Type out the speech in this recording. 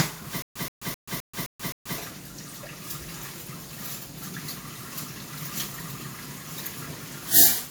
(no speech)